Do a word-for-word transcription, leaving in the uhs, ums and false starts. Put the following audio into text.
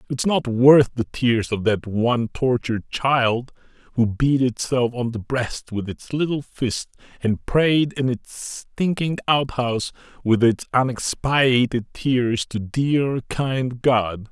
It's not worth the tears of that one tortured child who beat itself on the breast with its little fist and prayed in its stinking outhouse with its unexpiated tears to dear, kind God.